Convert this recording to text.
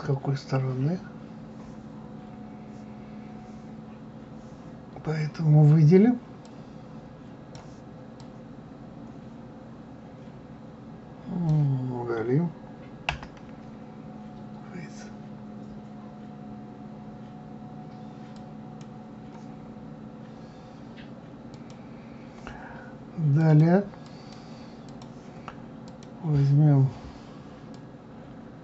С какой стороны. Поэтому выделим. Удалим. Далее возьмем